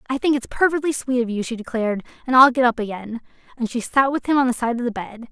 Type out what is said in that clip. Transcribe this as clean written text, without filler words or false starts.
"I think it's perfectly sweet of you," she declared, "and I'll get up again." And she sat with him on the side of the bed.